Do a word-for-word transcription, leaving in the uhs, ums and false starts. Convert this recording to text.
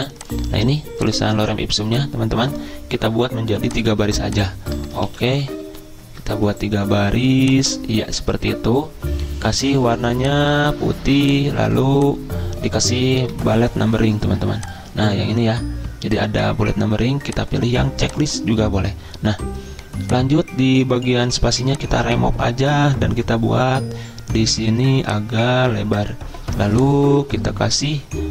Nah ini tulisan lorem ipsumnya teman-teman, kita buat menjadi tiga baris aja. Oke, kita buat tiga baris, iya seperti itu. Kasih warnanya putih, lalu dikasih bullet numbering teman-teman. Nah yang ini ya, jadi ada bullet numbering, kita pilih yang checklist juga boleh. Nah lanjut di bagian spasinya kita remove aja dan kita buat di sini agak lebar. Lalu kita kasih